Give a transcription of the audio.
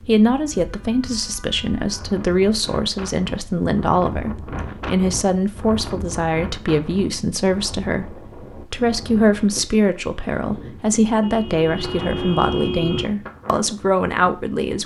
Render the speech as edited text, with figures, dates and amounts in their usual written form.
He had not as yet the faintest suspicion as to the real source of his interest in Linda Oliver, in his sudden forceful desire to be of use and service to her, to rescue her from spiritual peril, as he had that day rescued her from bodily danger, as grown outwardly as